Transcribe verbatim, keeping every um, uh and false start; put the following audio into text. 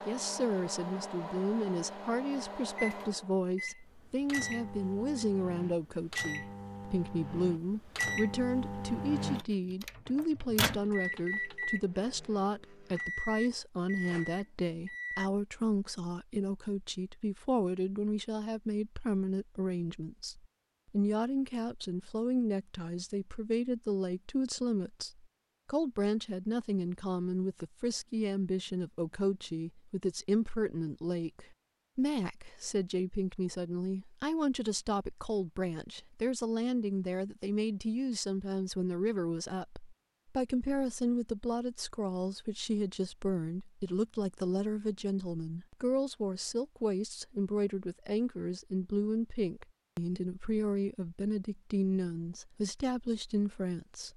"Yes, sir," said Mister Bloom in his heartiest prospectus voice. "Things have been whizzing around Okochee." Pinckney Bloom returned to each deed duly placed on record to the best lot at the price on hand that day. "Our trunks are in Okochee to be forwarded when we shall have made permanent arrangements." In yachting caps and flowing neckties they pervaded the lake to its limits. Cold Branch had nothing in common with the frisky ambition of Okochee with its impertinent lake. "Mac," said J. Pinckney suddenly, "I want you to stop at Cold Branch. There's a landing there that they made to use sometimes when the river was up." By comparison with the blotted scrawls which she had just burned, it looked like the letter of a gentleman. Girls wore silk waists embroidered with anchors in blue and pink, and in a priory of Benedictine nuns, established in France.